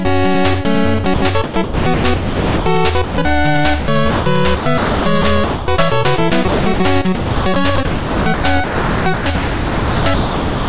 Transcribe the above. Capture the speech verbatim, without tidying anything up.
(no speech)